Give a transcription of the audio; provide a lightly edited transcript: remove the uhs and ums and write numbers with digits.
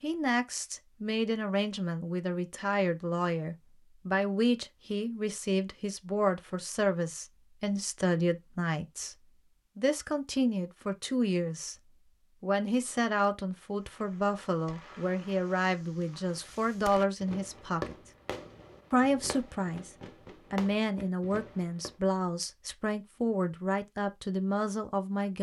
He next made an arrangement with a retired lawyer, by which he received his board for service and studied nights. This continued for 2 years, when he set out on foot for Buffalo, where he arrived with just $4 in his pocket. Cry of surprise! A man in a workman's blouse sprang forward right up to the muzzle of my gun.